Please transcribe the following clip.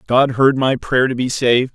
God heard my prayer to be saved.